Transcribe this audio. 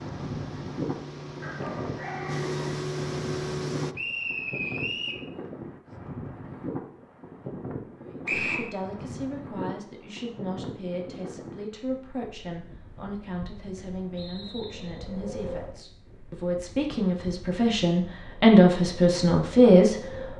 The delicacy requires that you should not appear tacitly to reproach him on account of his having been unfortunate in his efforts. Avoid speaking of his profession and of his personal affairs,